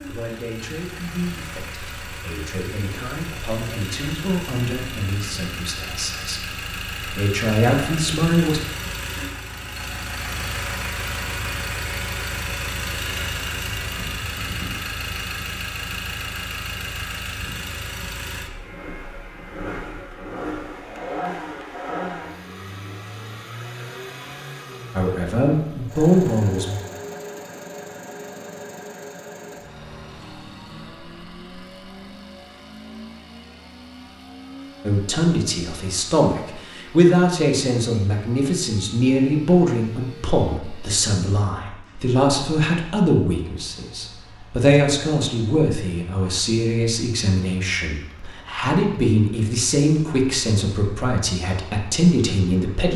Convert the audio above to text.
When day trade can be effective. Day trade anytime, upon content or under any circumstances. A triumphant smile was... However, Bonbon was... rotundity of his stomach, without a sense of magnificence nearly bordering upon the sublime. The philosopher had other weaknesses, but they are scarcely worthy our serious examination. Had it been if the same quick sense of propriety had attended him in the